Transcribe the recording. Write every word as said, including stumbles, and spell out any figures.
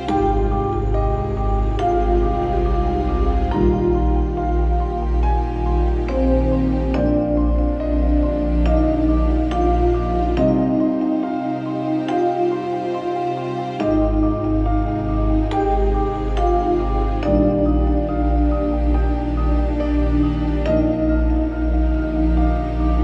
(no speech)